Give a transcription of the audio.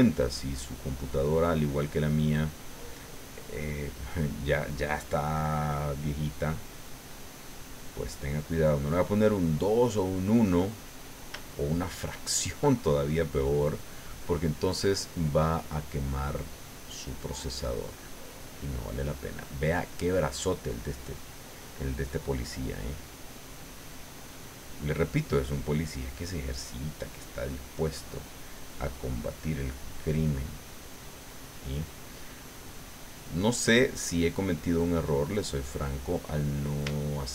Si su computadora, al igual que la mía, ya está viejita, pues tenga cuidado. No le va a poner un 2 o un 1 o una fracción todavía peor, porque entonces va a quemar su procesador y no vale la pena. Vea qué brazote el de este policía, Le repito, es un policía que se ejercita, que está dispuesto a combatir el crimen. No sé si he cometido un error, le soy franco, al no hacer